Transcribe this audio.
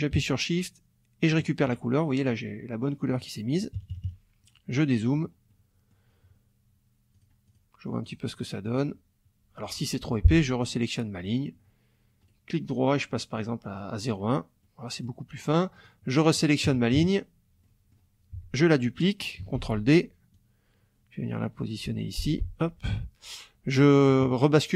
j'appuie sur Shift et je récupère la couleur. Vous voyez là, j'ai la bonne couleur qui s'est mise. Je dézoome. Je vois un petit peu ce que ça donne. Alors si c'est trop épais, je resélectionne ma ligne. Clic droit et je passe par exemple à 0,1. Voilà, c'est beaucoup plus fin. Je resélectionne ma ligne. Je la duplique. CTRL D. Je vais venir la positionner ici. Hop. Je rebascule